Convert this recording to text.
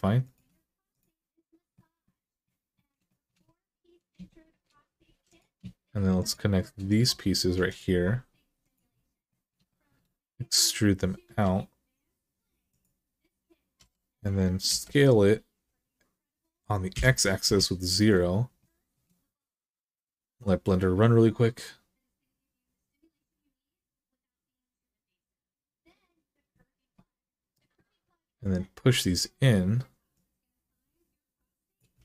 Fine. And then let's connect these pieces right here. Extrude them out. And then scale it on the x-axis with 0. Let Blender run really quick. And then push these in.